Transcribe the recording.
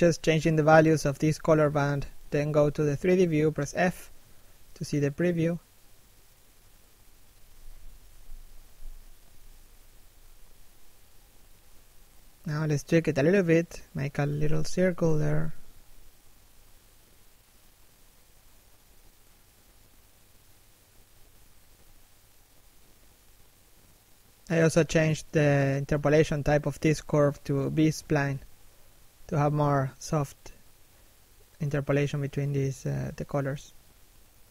just changing the values of this color band. Then go to the 3D view, press F to see the preview. Now let's tweak it a little bit, make a little circle there. I also changed the interpolation type of this curve to B-spline to have more soft interpolation between these the colors.